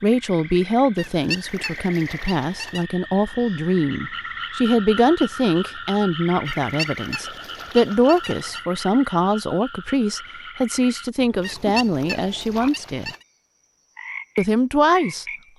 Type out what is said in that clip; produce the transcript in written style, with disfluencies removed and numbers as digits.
Rachel beheld the things which were coming to pass like an awful dream. She had begun to think, and not without evidence, that Dorcas, for some cause or caprice, had ceased to think of Stanley as she once did. "With him twice.